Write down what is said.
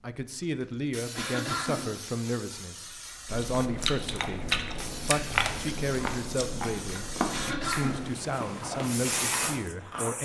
I could see that Leah began to suffer from nervousness, as on the first occasion, but she carried herself bravely. It seemed to sound some note of fear or